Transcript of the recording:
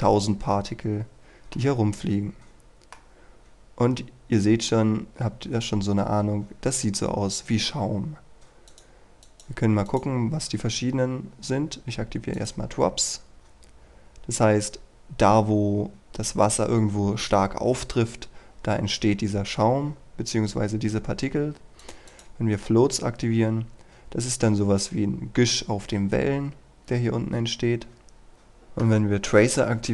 1000 Partikel, die hier rumfliegen. Und ihr seht schon, habt ihr schon so eine Ahnung, das sieht so aus wie Schaum. Wir können mal gucken, was die verschiedenen sind. Ich aktiviere erstmal Drops. Das heißt, da wo das Wasser irgendwo stark auftrifft, da entsteht dieser Schaum bzw. diese Partikel. Wenn wir Floats aktivieren, das ist dann sowas wie ein Gischt auf den Wellen, der hier unten entsteht. Und wenn wir Tracer aktivieren,